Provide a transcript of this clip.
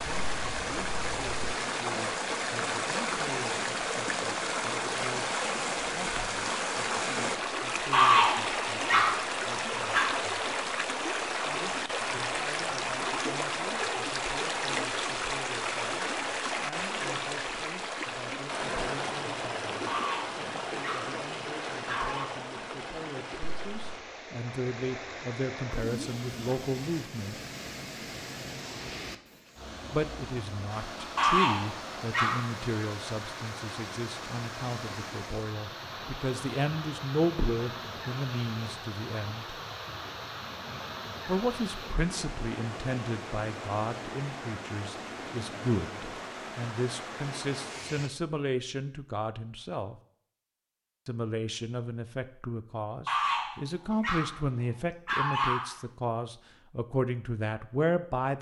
And thirdly, of their comparison with local movement. But it is not true that the immaterial substances exist on account of the corporeal, because the end is nobler than the means to the end. For what is principally intended by God in creatures is good, and this consists in assimilation to God himself. Assimilation of an effect to a cause is accomplished when the effect imitates the cause according to that whereby